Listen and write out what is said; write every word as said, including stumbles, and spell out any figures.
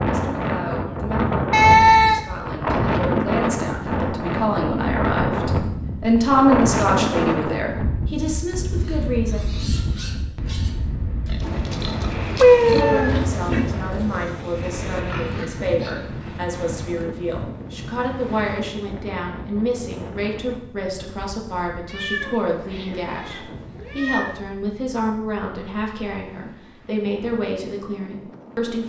Let's talk about the map of Scotland and Lord Lansdowne happened to be calling when I arrived. And Tom and the Scotch lady were there. He dismissed with good reason. Lord himself was not in mindful of this starting in his favor, as was to be revealed. She caught at the wire as she went down, and missing, raked her wrist across a barb until she tore a bleeding gash. He helped her, and with his arm around and half carrying her, they made their way to the clearing. Bursting